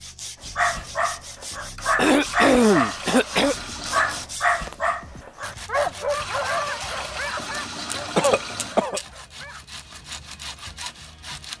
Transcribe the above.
(no speech)